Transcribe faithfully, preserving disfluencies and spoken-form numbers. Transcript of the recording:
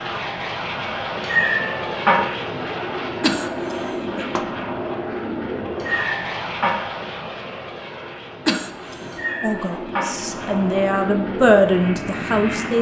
Oh gods, and they are a burden to the house they